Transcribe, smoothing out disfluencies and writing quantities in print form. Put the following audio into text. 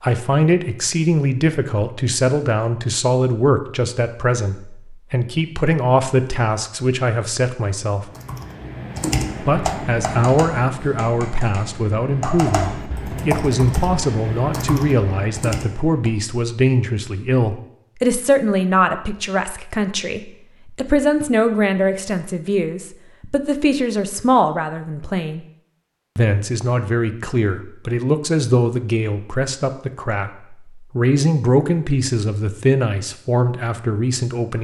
I find it exceedingly difficult to settle down to solid work just at present, and keep putting off the tasks which I have set myself. But as hour after hour passed without improvement, it was impossible not to realize that the poor beast was dangerously ill. It is certainly not a picturesque country. It presents no grand or extensive views, but the features are small rather than plain. Thence is not very clear, but it looks as though the gale pressed up the crack, raising broken pieces of the thin ice formed after recent opening